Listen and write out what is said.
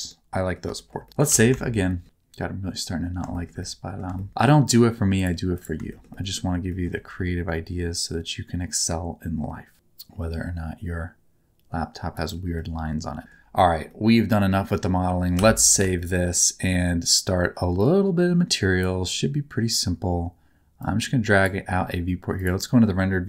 ports. I like those ports. Let's save again. God, I'm really starting to not like this, but I don't do it for me, I do it for you. I just want to give you the creative ideas so that you can excel in life, whether or not your laptop has weird lines on it. All right, we've done enough with the modeling. Let's save this and start a little bit of materials. Should be pretty simple. I'm just gonna drag out a viewport here. Let's go into the rendered